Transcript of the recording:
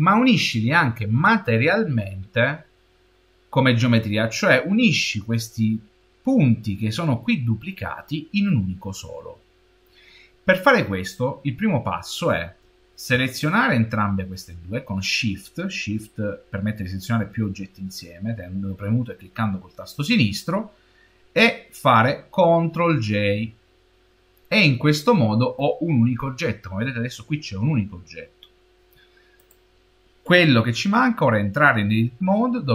ma uniscili anche materialmente come geometria, cioè unisci questi punti che sono qui duplicati in un unico solo. Per fare questo, il primo passo è selezionare entrambe queste due con Shift. Shift permette di selezionare più oggetti insieme, tenendo premuto e cliccando col tasto sinistro, e fare CTRL-J. E in questo modo ho un unico oggetto. Come vedete adesso qui c'è un unico oggetto. Quello che ci manca ora è entrare in Edit Mode,